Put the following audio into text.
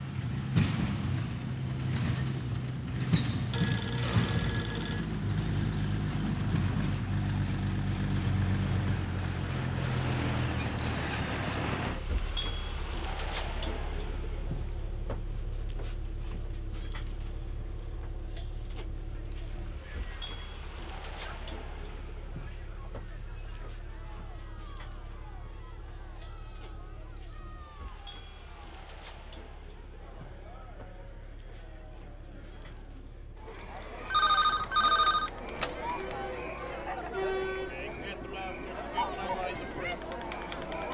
(no speech)